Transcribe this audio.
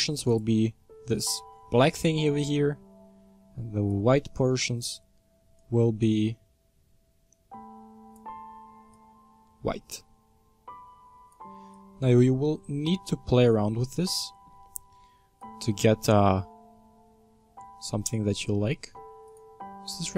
portions will be this black thing over here, and the white portions will be white. Now you will need to play around with this to get something that you like. Is this